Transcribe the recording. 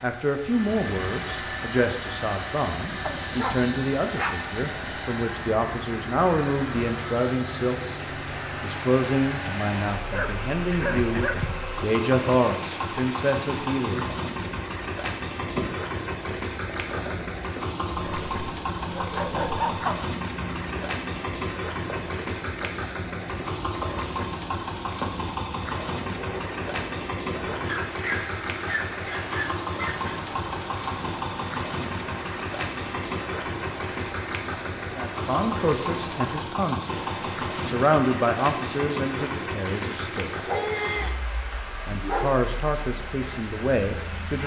After a few more words, addressed to Sagban, he turned to the other figure, from which the officers now removed the enshrouding silks, disclosing, to my now comprehending view, Dejah Thoris, Princess of Heliod. Croesus enters consort, surrounded by officers and dignitaries of state. And Sparus Tarchus hastened away to